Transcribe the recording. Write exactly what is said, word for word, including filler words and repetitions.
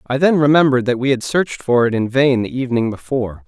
I then remembered that we had searched for it in vain the evening before.